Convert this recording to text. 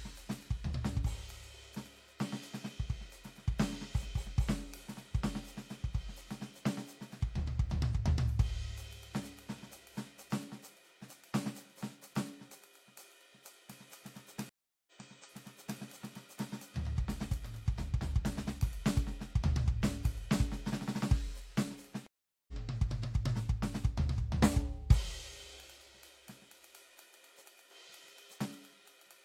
(no speech)